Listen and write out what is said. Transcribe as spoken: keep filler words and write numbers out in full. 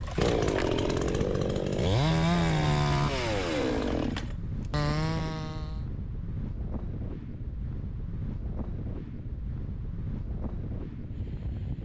(no speech)